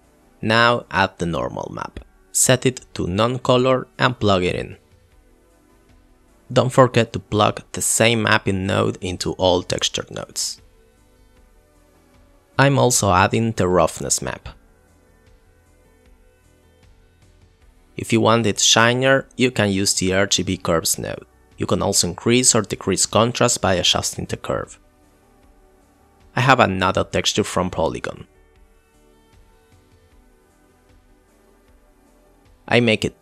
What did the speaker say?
Now add the normal map. Set it to non-color and plug it in. Don't forget to plug the same mapping node into all texture nodes. I'm also adding the roughness map. If you want it shinier, you can use the RGB curves node. You can also increase or decrease contrast by adjusting the curve. I have another texture from Polygon. I make it